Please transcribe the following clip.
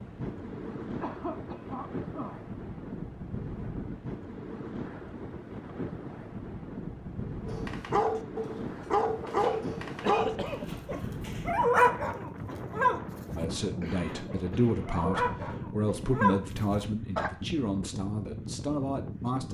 At a certain date, better do it apart, or else put an advertisement into the Chiron Star that Stanavite Master